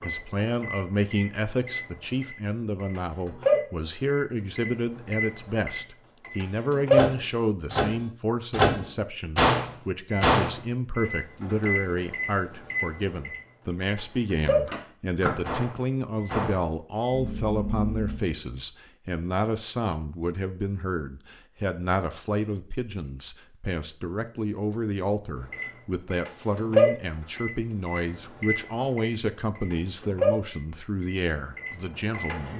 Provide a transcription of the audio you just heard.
His plan of making ethics the chief end of a novel was here exhibited at its best. He never again showed the same force of conception which got his imperfect literary art forgiven. The Mass began, and at the tinkling of the bell all fell upon their faces, and not a sound would have been heard, had not a flight of pigeons passed directly over the altar, with that fluttering and chirping noise which always accompanies their motion through the air. The gentlemen